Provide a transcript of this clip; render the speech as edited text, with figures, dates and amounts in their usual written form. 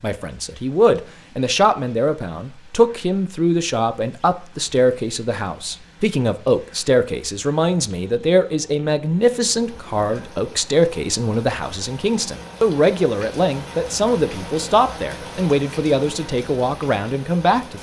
My friend said he would, and the shopman thereupon took him through the shop and up the staircase of the house. Speaking of oak staircases reminds me that there is a magnificent carved oak staircase in one of the houses in Kingston, so regular at length that some of the people stopped there and waited for the others to take a walk around and come back to them.